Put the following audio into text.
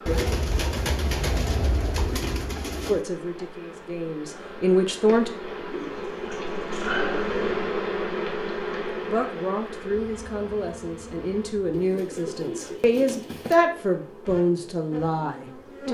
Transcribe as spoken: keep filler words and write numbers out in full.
Sorts of ridiculous games in which Thornton Buck romped through his convalescence and into a new existence. Is that for bones to lie?